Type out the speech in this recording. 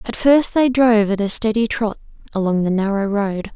At first they drove at a steady trot along the narrow road,